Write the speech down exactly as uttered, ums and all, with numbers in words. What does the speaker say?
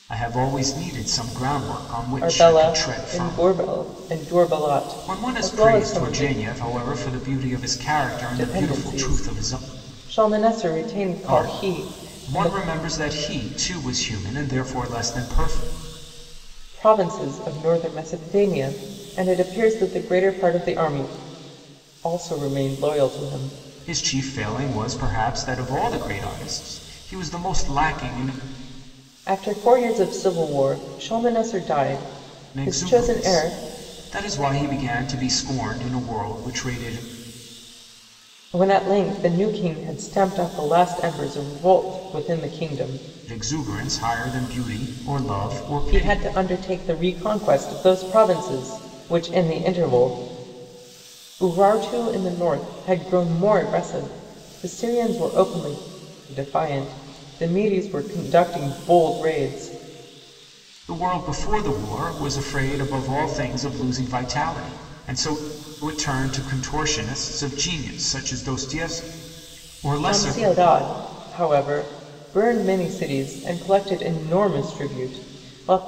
I have always needed some groundwork on which Arbella, I could tread from. And Gorbel, and Gorbelot. When one has praised Turgenev, however, for the beauty of his character and the beautiful truth of his own Shalmaneser retained called he. One remembers that he, too, was human and therefore less than perfect. Provinces of northern Mesopotamia, and it appears that the greater part of the army also remained loyal to him. His chief failing was, perhaps, that of all the great artists, he was the most lacking in... After four years of civil war, Shalmaneser died. His chosen heir... That is why he began to be scorned in a world which rated him. When at length the new king had stamped out the last embers of revolt within the kingdom, exuberance higher than beauty, or love, or pity, he had to undertake the reconquest of those provinces, which in the interval, Urartu in the north had grown more aggressive. The Syrians were openly defiant. The Medes were conducting bold raids. The world before the war was afraid above all things of losing vitality, and so it turned to contortionists of genius such as Dostoevsky, or lesser. Ciudad, however, burned many cities and collected enormous tribute, while